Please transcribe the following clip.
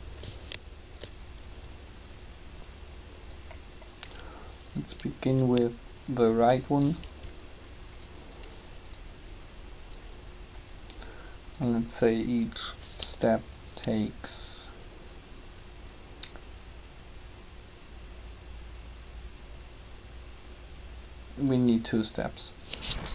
Let's begin with the right one. And let's say each step takes 2 steps.